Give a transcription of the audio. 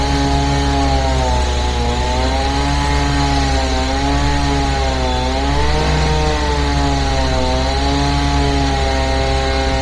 (no speech)